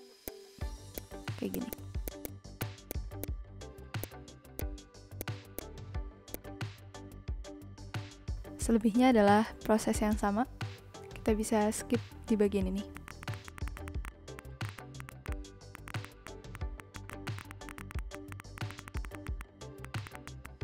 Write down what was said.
Kayak gini. Selebihnya adalah proses yang sama. Kita bisa skip di bagian ini.